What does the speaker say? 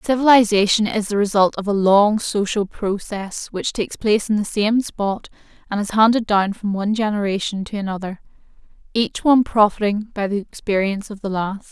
Civilization is the result of a long social process which takes place in the same spot and is handed down from one generation to another, each one profiting by the experience of the last.